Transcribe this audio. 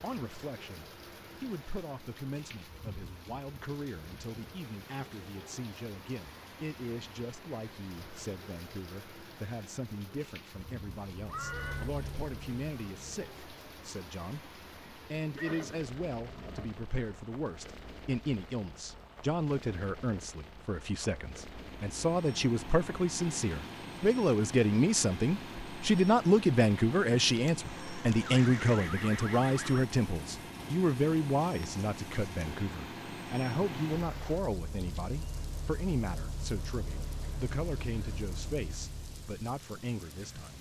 On reflection, he would put off the commencement of his wild career until the evening after he had seen Joe again. "It is just like you," said Vancouver, "to have something different from everybody else." "A large part of humanity is sick," said John, "and it is as well to be prepared for the worst in any illness." John looked at her earnestly for a few seconds and saw that she was perfectly sincere. "Bigelow is getting me something." She did not look at Vancouver as she answered, and the angry color began to rise to her temples. "You were very wise not to cut Vancouver, and I hope you will not quarrel with anybody for any matter so trivial." The color came to Joe's face, but not for anger this time.